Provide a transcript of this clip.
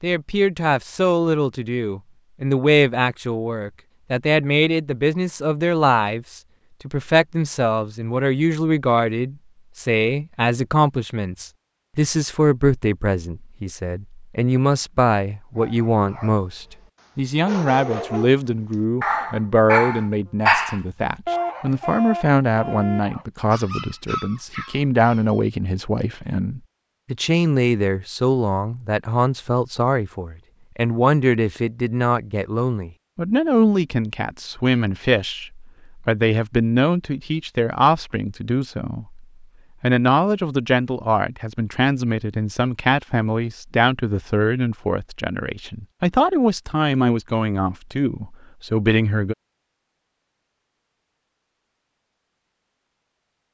They appeared to have so little to do, in the way of actual work, that they had made it the business of their lives to perfect themselves in what are usually regarded, say, as accomplishments. "This is for a birthday present," he said, "and you must buy what you want most." These young rabbits lived and grew and burrowed and made nests in the thatch. When the farmer found out one night the cause of the disturbance, he came down and awakened his wife, and the chain lay there so long that Hans felt sorry for it, and wondered if it did not get lonely. But not only can cats swim and fish, but they have been known to teach their offspring to do so. And a knowledge of the gentle art has been transmitted in some cat families down to the 3rd and 4th generation. I thought it was time I was going off too, so bidding her